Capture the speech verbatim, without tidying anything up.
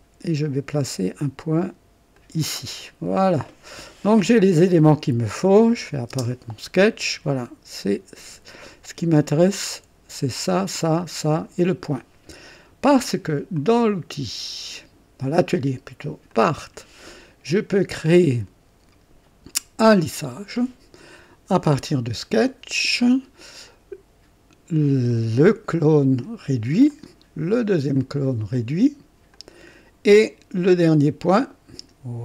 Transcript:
Et je vais placer un point ici. Voilà. Donc j'ai les éléments qu'il me faut. Je fais apparaître mon sketch. Voilà. C'est ce qui m'intéresse. C'est ça, ça, ça et le point. Parce que dans l'outil, dans l'atelier plutôt, Part, je peux créer un lissage à partir de sketch, le clone réduit, le deuxième clone réduit et le dernier point